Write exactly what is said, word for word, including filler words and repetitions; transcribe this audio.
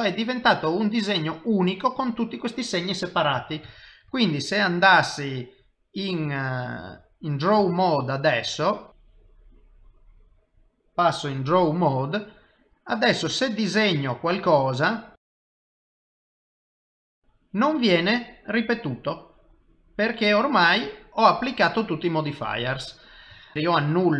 è diventato un disegno unico con tutti questi segni separati. Quindi se andassi in, uh, in Draw Mode adesso, passo in Draw Mode, adesso se disegno qualcosa non viene ripetuto perché ormai ho applicato tutti i modifiers. Io annullo